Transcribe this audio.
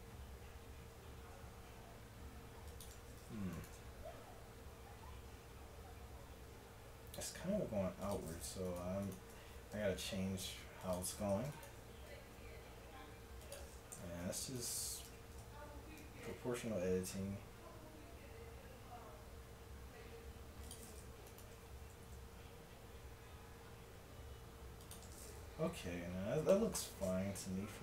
It's kind of going outward, so I gotta change how it's going. And that's just proportional editing. Okay, now that looks fine to me.